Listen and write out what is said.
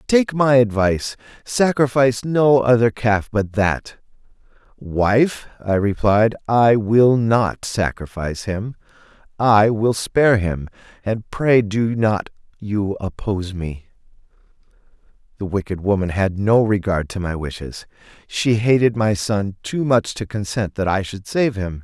Take my advice. Sacrifice no other calf but that." "Wife," I replied, "I will not sacrifice him. I will spare him, and pray do not you oppose me." The wicked woman had no regard to my wishes. She hated my son too much to consent that I should save him.